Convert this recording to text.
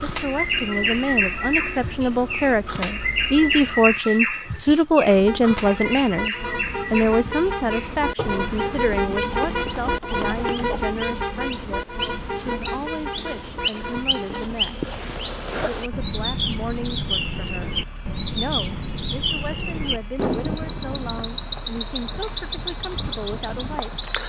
Mr. Weston was a man of unexceptionable character, easy fortune, suitable age, and pleasant manners; and there was some satisfaction in considering with what self-denying, generous friendship she had always wished and promoted the match. But it was a black morning's work for her. No! Mr. Weston, who had been a widower so long, and who seemed so perfectly comfortable without a wife,